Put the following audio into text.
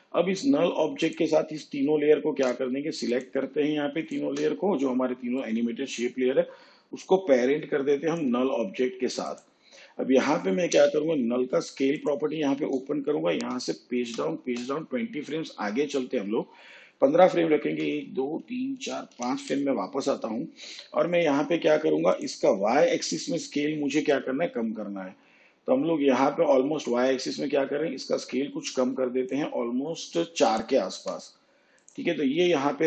अब इस नल ऑब्जेक्ट के साथ इस तीनों लेयर को क्या कर देंगे, सिलेक्ट करते हैं यहाँ पे तीनों लेयर को, जो हमारे तीनों एनिमेटेड शेप लेयर है उसको पेरेंट कर देते हैं हम नल ऑब्जेक्ट के साथ। अब यहाँ पे मैं क्या करूंगा, नल का स्केल प्रॉपर्टी यहाँ पे ओपन करूंगा, यहाँ से पेज डाउन 20 फ्रेम्स आगे चलते हम लोग 15 फ्रेम रखेंगे, 1 2 3 4 5 फ्रेम में वापस आता हूँ और मैं यहाँ पे क्या करूंगा, इसका y एक्सिस में स्केल मुझे क्या करना है, कम करना है। तो हम लोग यहाँ पे ऑलमोस्ट y एक्सिस में क्या करें, इसका स्केल कुछ कम कर देते हैं, ऑलमोस्ट 4 के आसपास। ठीक है, तो ये यहाँ पे